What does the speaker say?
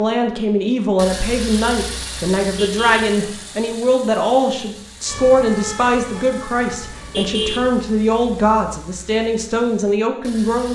The land came an evil and a pagan night, the night of the dragon, and he willed that all should scorn and despise the good Christ, and should turn to the old gods of the standing stones and the oaken grove.